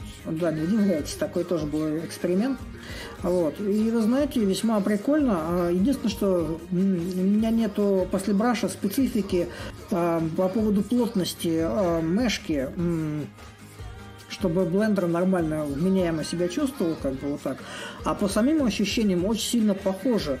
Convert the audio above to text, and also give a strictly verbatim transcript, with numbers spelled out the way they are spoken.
Да, не удивляйтесь, такой тоже был эксперимент. Вот. И вы знаете, весьма прикольно. Единственное, что у меня нету после браша специфики по поводу плотности мешки, чтобы блендер нормально, вменяемо себя чувствовал, как бы вот так. А по самим ощущениям очень сильно похоже.